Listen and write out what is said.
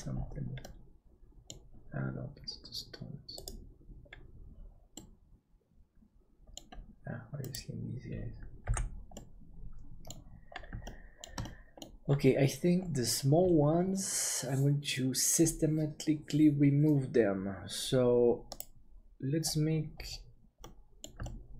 something. No, that's just stones. Obviously these guys. Okay, I think the small ones, I'm going to systematically remove them. So let's make